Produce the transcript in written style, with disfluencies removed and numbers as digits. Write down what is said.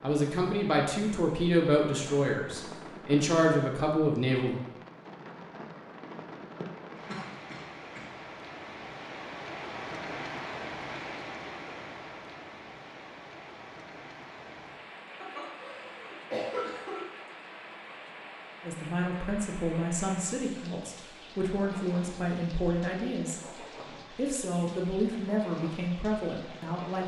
I was accompanied by 2 torpedo boat destroyers, in charge of a couple of naval... was the vital principle my son's city cults, which were influenced by important ideas. If so, the belief never became prevalent, like